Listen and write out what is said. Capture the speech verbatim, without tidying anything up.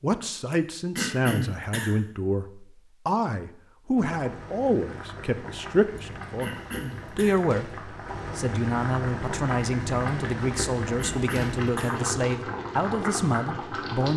What sights and sounds I had to endure. I, who had always kept the strictest decorum. Do your work, said Eunana in a patronizing tone to the Greek soldiers who began to look at the slave out of this mud, born